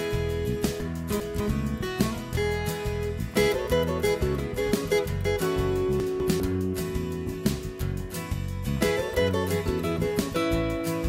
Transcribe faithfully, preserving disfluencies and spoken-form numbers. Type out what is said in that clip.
(no speech)